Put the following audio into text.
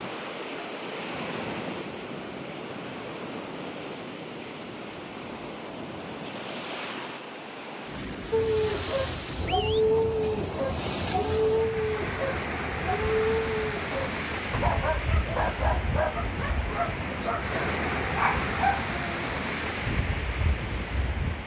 (no speech)